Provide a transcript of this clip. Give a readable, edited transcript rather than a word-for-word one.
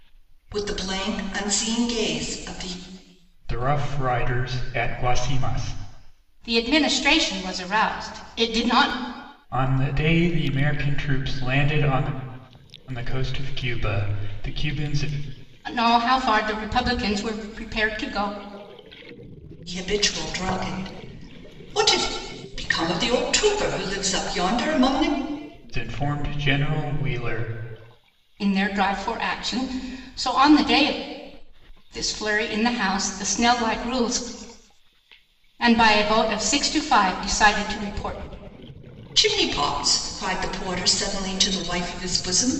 with the blank, unseeing gaze of the Rough Riders at Guasimas. The administration was aroused. It did not. On the day the American troops landed on the coast of Cuba, the Cubans know how far the Republicans were prepared to go. The habitual drunkard. What has become of the old trooper who lives up yonder among them? Informed General Wheeler. In their drive for action, so on the day of this flurry in the House, the Snell-like rules, and by a vote of 6-5, decided to report. Chimney pots, cried the porter suddenly to the wife of his bosom.